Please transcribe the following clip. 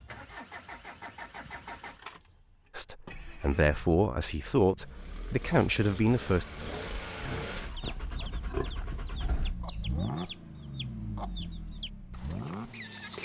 and therefore, as he thought, the Count should have been the first.